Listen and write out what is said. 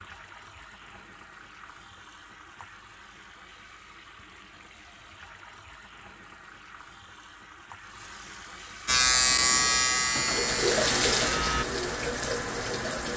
(no speech)